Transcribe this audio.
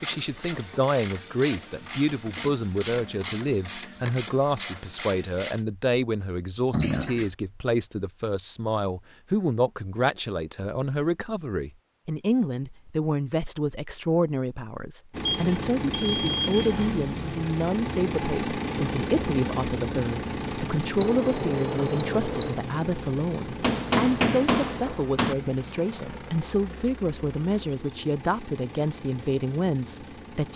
If she should think of dying of grief, that beautiful bosom would urge her to live, and her glass would persuade her, and the day when her exhausted tears give place to the first smile, who will not congratulate her on her recovery? In England, they were invested with extraordinary powers, and in certain cases owed obedience to none save the Pope, since in Italy of Otto III, the control of affairs was entrusted to the abbess alone. And so successful was her administration, and so vigorous were the measures which she adopted against the invading Wends, that